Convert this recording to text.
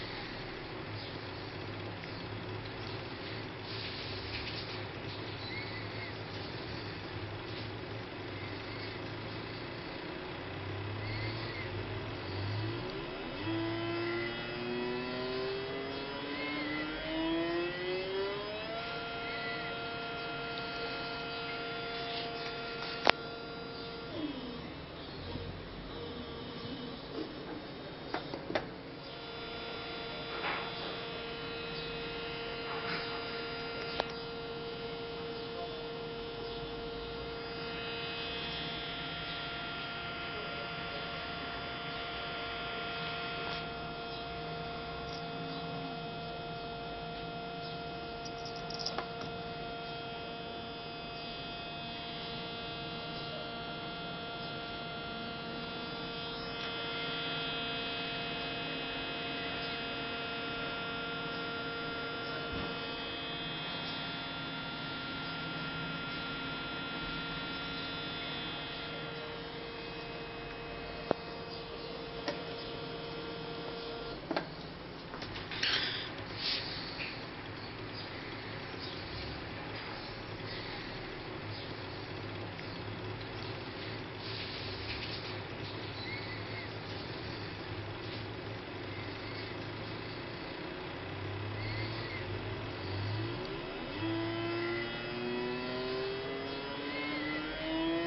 (no speech)